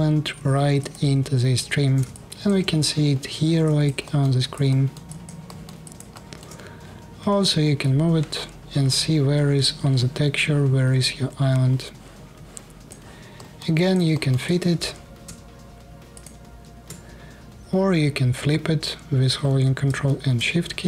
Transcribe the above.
went right into the stream, and we can see it here like on the screen. Also you can move it and see where is on the texture, where is your island. Again, you can fit it, or you can flip it with holding Ctrl and Shift key.